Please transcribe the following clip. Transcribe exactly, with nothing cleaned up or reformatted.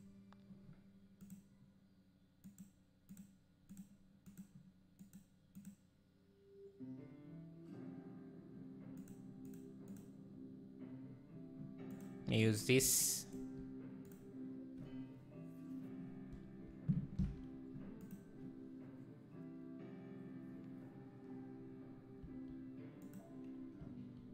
Use this.